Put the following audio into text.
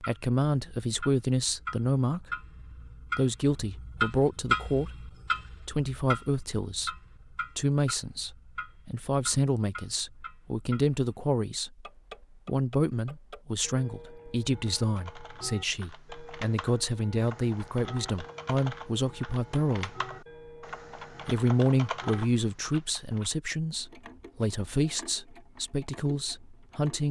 At command of His Worthiness the Nomarch, those guilty were brought to the court, 25 earth-tillers, 2 masons, and 5 sandal-makers were condemned to the quarries. 1 boatman was strangled. "Egypt is thine," said she, "and the gods have endowed thee with great wisdom." Time was occupied thoroughly. Every morning reviews of troops and receptions, later feasts, spectacles, hunting,